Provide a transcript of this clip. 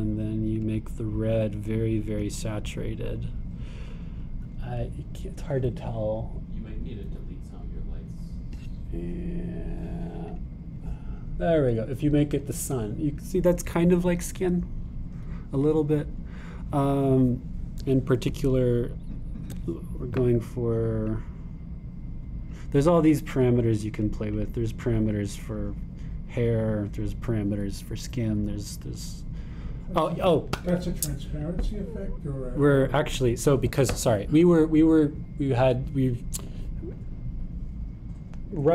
And then you make the red very, very saturated. It's hard to tell. You might need to delete some of your lights. Yeah. There we go. If you make it the sun, you can see that's kind of like skin, a little bit. In particular, we're going for, there's all these parameters you can play with. There's parameters for hair, there's parameters for skin, there's oh. That's a transparency effect, or we're actually, so because, sorry, we had